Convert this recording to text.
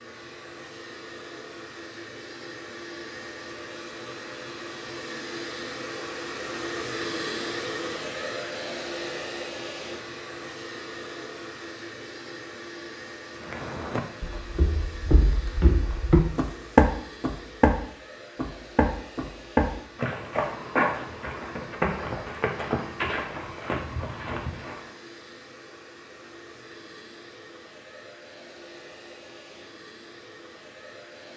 (no speech)